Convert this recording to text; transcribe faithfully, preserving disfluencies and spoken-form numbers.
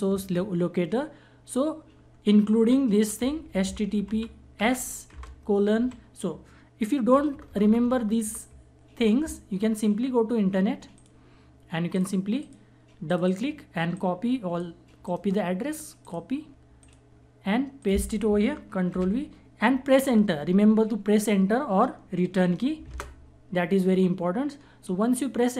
source lo locator. So including this thing H T T P S colon. So if you don't remember these things, you can simply go to internet and you can simply double click and copy all copy the address, copy and paste it over here, control V, and press enter. Remember to press enter or return key, that is very important. So once you press